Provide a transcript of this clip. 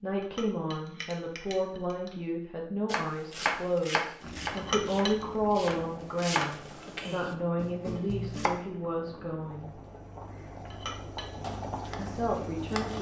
Night came on, and the poor blind youth had no eyes to close, and could only crawl along the ground, not knowing in the least where he was going. Azelf returned to